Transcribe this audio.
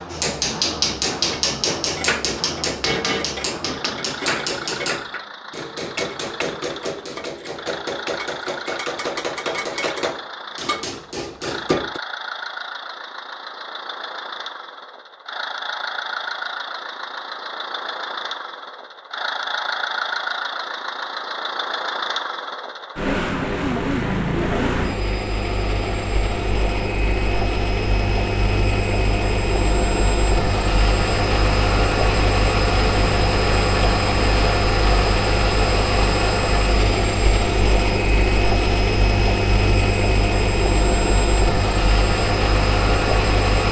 (no speech)